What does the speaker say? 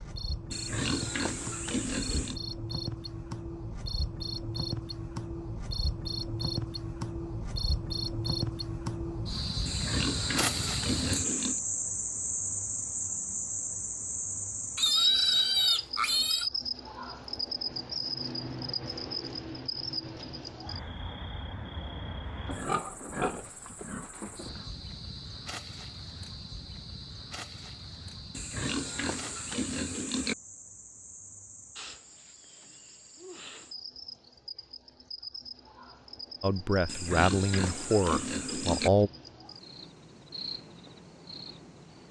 Loud breath rattling in horror, while all